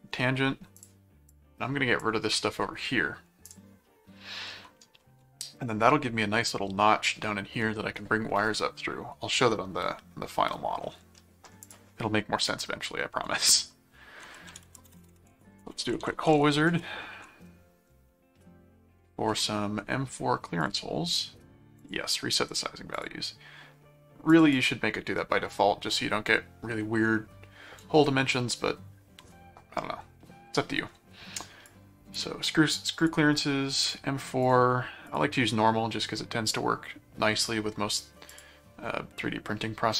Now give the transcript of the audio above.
tangent. And I'm going to get rid of this stuff over here. And then that'll give me a nice little notch down in here that I can bring wires up through. I'll show that on the final model. It'll make more sense eventually, I promise. Let's do a quick hole wizard for some M4 clearance holes. Yes, reset the sizing values. Really, you should make it do that by default, just so you don't get really weird hole dimensions, but I don't know. It's up to you. So screw clearances, M4. I like to use normal just because it tends to work nicely with most 3D printing processes.